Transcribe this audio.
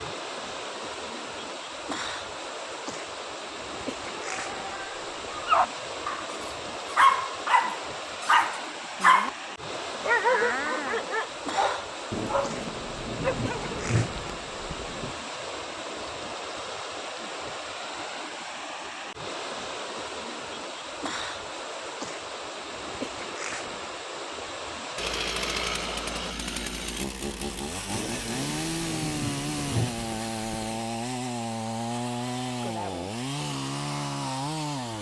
(no speech)